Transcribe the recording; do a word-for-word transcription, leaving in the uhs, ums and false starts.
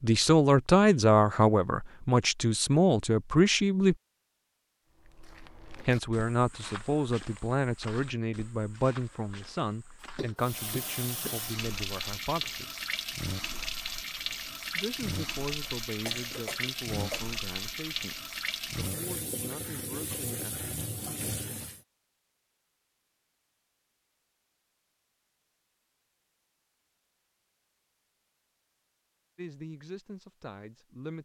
The solar tides are, however, much too small to appreciably. Hence we are not to suppose that the planets originated by budding from the Sun, in contradiction of the nebular hypothesis. This is the physical-based judgment law from gravitation. The force is not reversing after. Is the existence of tides limited